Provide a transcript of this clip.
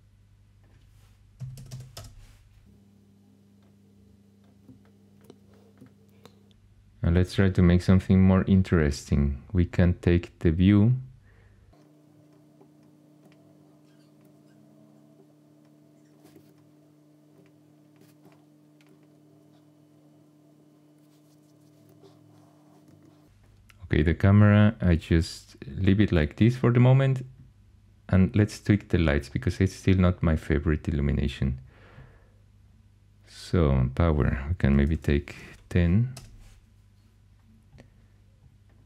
Now let's try to make something more interesting. We can take the view Okay, the camera, I just leave it like this for the moment. And let's tweak the lights because it's still not my favorite illumination. So power, we can maybe take 10.